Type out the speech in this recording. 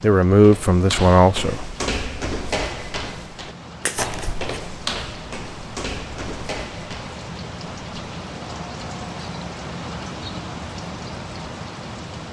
They're removed from this one also.